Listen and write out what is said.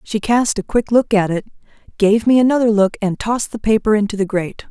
She cast a quick look at it, gave me another look, and tossed the paper into the grate.